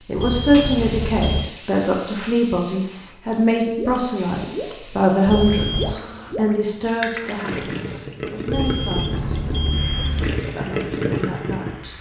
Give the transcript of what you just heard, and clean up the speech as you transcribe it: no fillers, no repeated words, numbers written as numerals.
It was certainly the case that Dr. Fleabody had made proselytes by the hundreds and disturbed the happiness of many fathers that lived in that night.